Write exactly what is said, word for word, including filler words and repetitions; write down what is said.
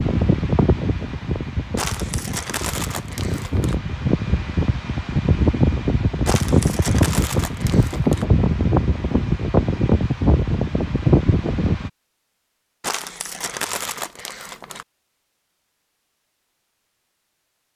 (no speech)